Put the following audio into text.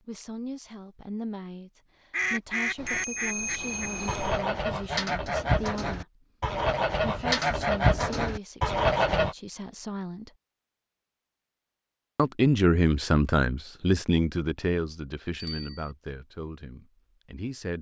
With Sonia's help and the maid, Natásha got the glass she held into the right position opposite the other. Her face assumed a serious expression and she sat silent. Not injure him sometimes, listening to the tales that the fishermen about there told him. And he said,